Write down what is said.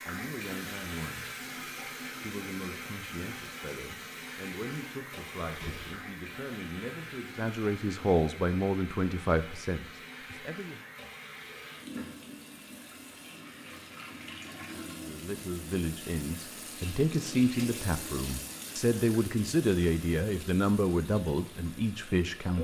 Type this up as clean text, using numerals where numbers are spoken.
I knew a young man once. He was a most conscientious fellow, and when he took to fly fishing, he determined never to exaggerate his hauls by more than 25%. If ever you... little village inns and take a seat in the tap room, said they would consider the idea if the number were doubled and each fish counted.